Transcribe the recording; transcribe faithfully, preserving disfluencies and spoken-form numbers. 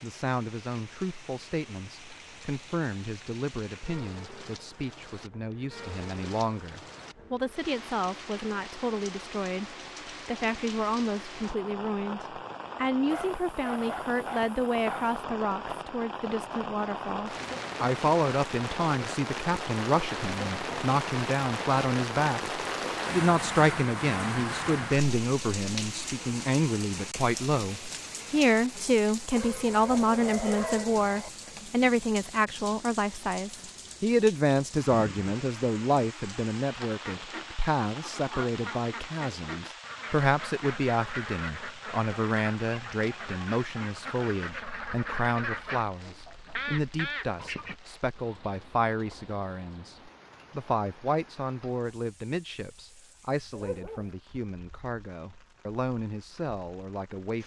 The sound of his own truthful statements confirmed his deliberate opinion that speech was of no use to him any longer. While the city itself was not totally destroyed, the factories were almost completely ruined. And musing profoundly, Kurt led the way across the rocks towards the distant waterfall. I followed up in time to see the captain rush at him and knock him down flat on his back. He did not strike him again. He stood bending over him and speaking angrily but quite low. Here, too, can be seen all the modern implements of war, and everything is actual or life-size. He had advanced his argument as though life had been a network of paths separated by chasms. Perhaps it would be after dinner, on a veranda draped in motionless foliage and crowned with flowers, in the deep dusk, speckled by fiery cigar ends. The five whites on board lived amidships, isolated from the human cargo, alone in his cell or like a waif